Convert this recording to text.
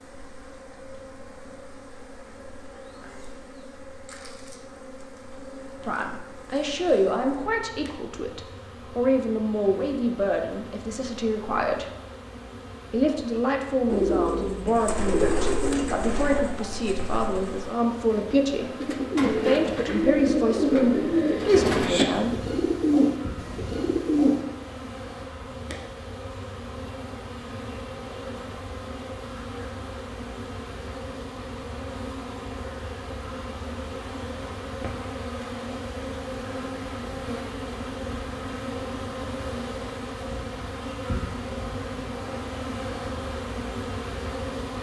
Prime. I assure you I am quite equal to it, or even a more weighty burden if necessity required. He lifted the light form in his arms and bore it from the boat, but before he could proceed, Father, with his arm full of pity, with faint but imperious voice spoke. Please come here, man.